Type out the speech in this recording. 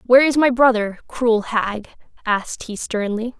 "Where is my brother, cruel hag?" asked he sternly.